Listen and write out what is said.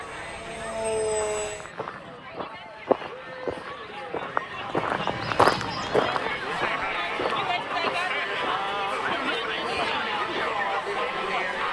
(no speech)